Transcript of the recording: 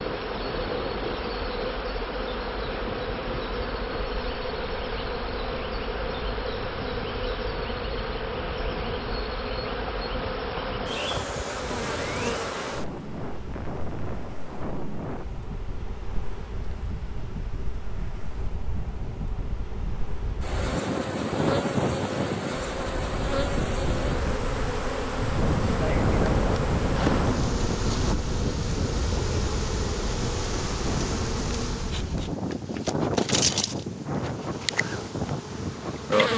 (no speech)